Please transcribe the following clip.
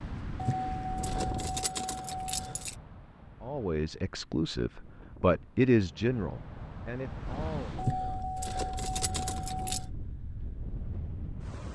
Always exclusive, but it is general, and it all